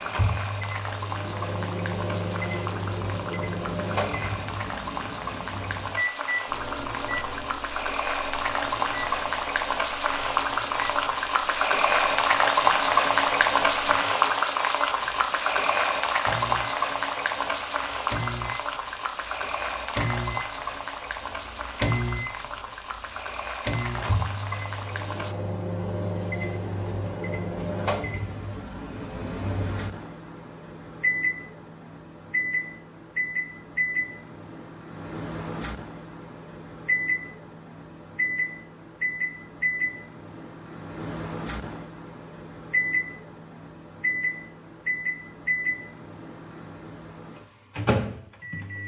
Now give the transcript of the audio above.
(no speech)